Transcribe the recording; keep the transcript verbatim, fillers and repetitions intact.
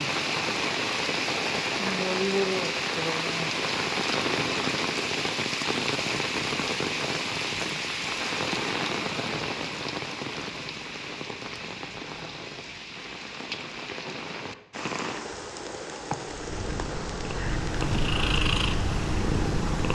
(no speech)